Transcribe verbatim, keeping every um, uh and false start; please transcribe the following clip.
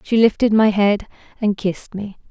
She lifted my head and kissed me.